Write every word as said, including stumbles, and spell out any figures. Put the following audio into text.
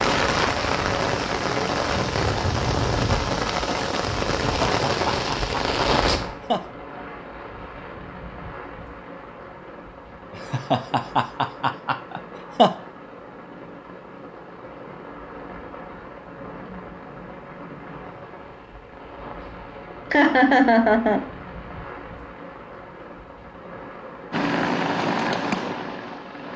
(no speech)